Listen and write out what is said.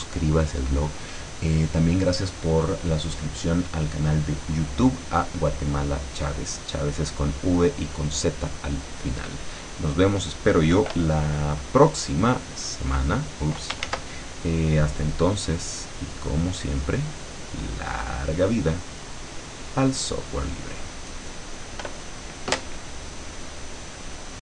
suscribas el blog. También gracias por la suscripción al canal de YouTube a Guatemala Chávez. Chávez es con V y con Z al final. Nos vemos, espero yo, la próxima semana. Hasta entonces, y como siempre, larga vida al software libre.